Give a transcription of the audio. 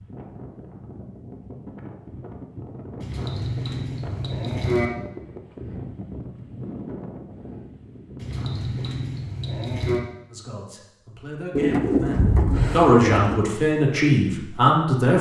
The gods, and play their game with men. Dorojan would fain achieve, and therefore